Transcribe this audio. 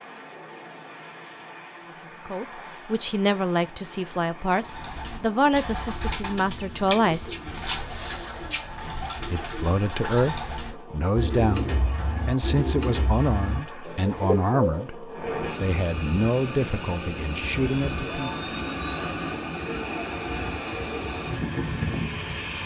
of his coat, which he never liked to see fly apart, the varlet assisted his master to alight. It floated to earth, nose down, and since it was unarmed and unarmored, they had no difficulty in shooting it to pieces.